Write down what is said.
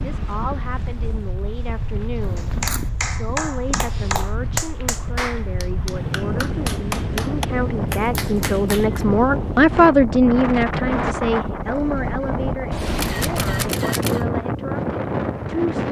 This all happened in the late afternoon, so late that the merchant in Cranberry, who had ordered to leave, didn't count his bets until the next morning. My father didn't even have time to say Elmer elevator and more before Gorilla interrupted.